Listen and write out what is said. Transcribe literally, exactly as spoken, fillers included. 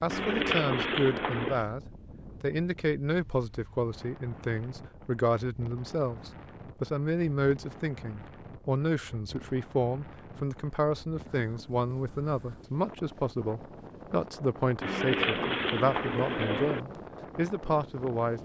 As for the terms good and bad, they indicate no positive quality in things regarded in themselves, but are merely modes of thinking, or notions which we form from the comparison of things one with another. As much as possible, not to the point of satiety, for that would not be enjoyment, is the part of a wise